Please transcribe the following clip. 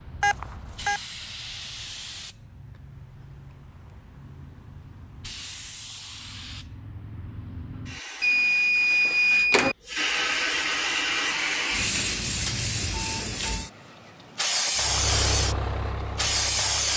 (no speech)